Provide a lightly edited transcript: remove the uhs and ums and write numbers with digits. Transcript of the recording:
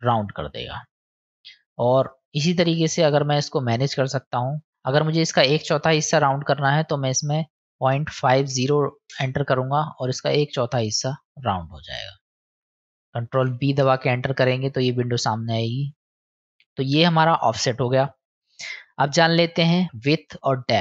Round कर देगा। और इसी तरीके से अगर मैं इसको मैनेज कर सकता हूँ, अगर मुझे इसका 1/4 हिस्सा राउंड करना है तो मैं इसमें 0.50 एंटर करूँगा और इसका 1/4 हिस्सा राउंड हो जाएगा। Ctrl B दबा के एंटर करेंगे तो ये विंडो सामने आएगी। तो ये हमारा ऑफसेट हो गया। अब जान लेते हैं विड्थ और डेप्थ।